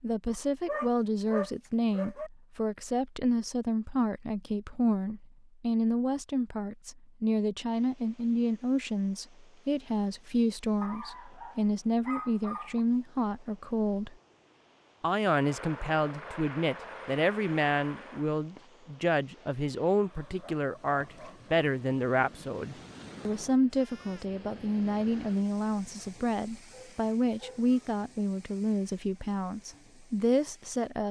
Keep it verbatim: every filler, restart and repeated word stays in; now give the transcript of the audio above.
The Pacific well deserves its name, for except in the southern part at Cape Horn, and in the western parts, near the China and Indian Oceans, it has few storms, and is never either extremely hot or cold. Ion is compelled to admit that every man will judge of his own particular art better than the rhapsode. There was some difficulty about the uniting of the allowances of bread, by which we thought we were to lose a few pounds. This set us